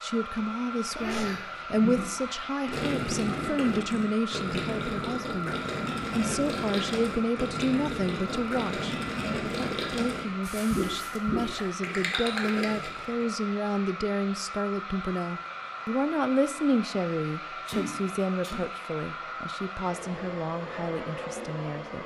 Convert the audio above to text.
She had come all this way, and with such high hopes and firm determination to help her husband, and so far she had been able to do nothing but to watch, heart-breaking with anguish, the meshes of the deadly net closing round the daring Scarlet Pimpernel. "You are not listening, chérie," said Suzanne reproachfully, as she paused in her long, highly interesting narrative.